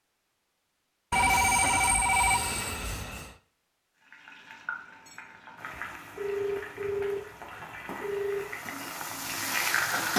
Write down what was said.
(no speech)